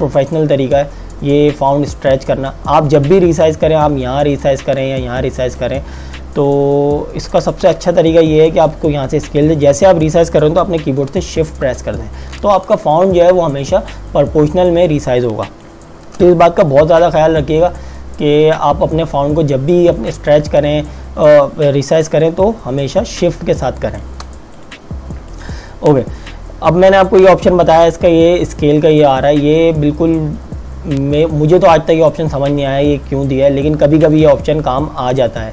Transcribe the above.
Professional तरीका है ये फाउंड स्ट्रेच करना। आप जब भी रिसाइज करें, आप यहाँ रिसाइज करें या यहाँ रिसाइज करें, तो इसका सबसे अच्छा तरीका ये है कि आपको यहाँ से स्केल दें। जैसे आप रिसाइज कर रहे हो तो अपने कीबोर्ड से शिफ्ट प्रेस कर दें, तो आपका फाउंड जो है वो हमेशा प्रोपोर्शनल में रिसाइज होगा। तो इस बात का बहुत ज़्यादा ख्याल रखिएगा कि आप अपने फाउंड को जब भी अपने स्ट्रेच करें, रिसाइज करें, तो हमेशा शिफ्ट के साथ करें। ओके, अब मैंने आपको ये ऑप्शन बताया, इसका ये स्केल का ये आ रहा है, ये बिल्कुल मुझे तो आज तक ये ऑप्शन समझ नहीं आया ये क्यों दिया है, लेकिन कभी कभी ये ऑप्शन काम आ जाता है।